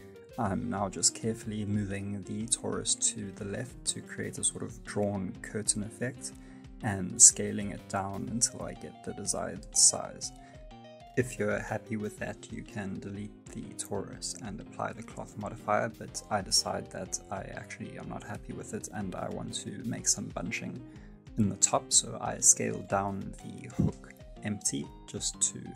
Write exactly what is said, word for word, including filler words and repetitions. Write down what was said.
I'm now just carefully moving the torus to the left to create a sort of drawn curtain effect and scaling it down until I get the desired size. If you're happy with that, you can delete the torus and apply the cloth modifier, but I decide that I actually am not happy with it and I want to make some bunching in the top, so I scale down the hook empty just to